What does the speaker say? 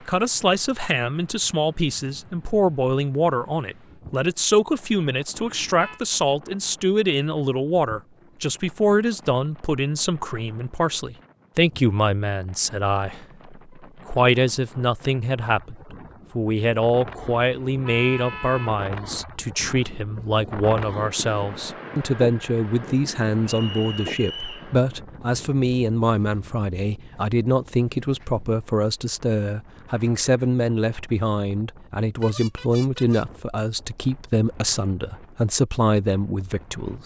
Cut a slice of ham into small pieces and pour boiling water on it. Let it soak a few minutes to extract the salt and stew it in a little water. Just before it is done, put in some cream and parsley. "Thank you, my man," said I, quite as if nothing had happened, for we had all quietly made up our minds to treat him like one of ourselves. To venture with these hands on board the ship, but as for me and my man Friday, I did not think it was proper for us to stir, having 7 men left behind, and it was employment enough for us to keep them asunder, and supply them with victuals.